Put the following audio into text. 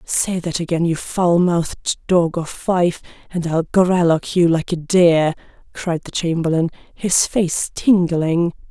Say that again, you foul-mouthed dog of Fife, and I'll grelloch you like a deer, cried the Chamberlain, his face tingling.